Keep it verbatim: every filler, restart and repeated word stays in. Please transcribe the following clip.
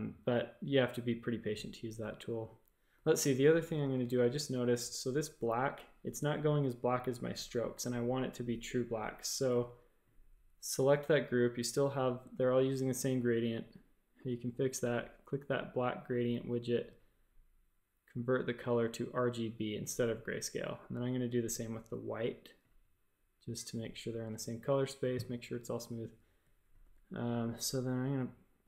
but you have to be pretty patient to use that tool. Let's see, the other thing I'm going to do, I just noticed, so this black, it's not going as black as my strokes, and I want it to be true black. So select that group, you still have, they're all using the same gradient. You can fix that, click that black gradient widget, convert the color to R G B instead of grayscale. And then I'm going to do the same with the white, just to make sure they're in the same color space, make sure it's all smooth. Um, so then I'm going to